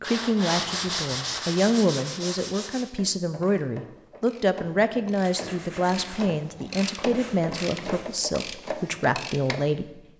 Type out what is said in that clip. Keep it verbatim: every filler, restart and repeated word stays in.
creaking latch of the door. A young woman who was at work on a piece of embroidery looked up and recognized through the glass panes the antiquated mantle of purple silk which wrapped the old lady.